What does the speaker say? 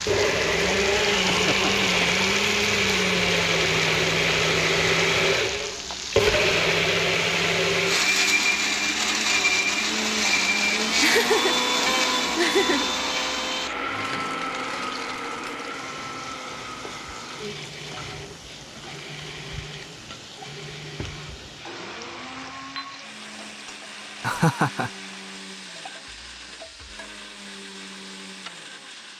(no speech)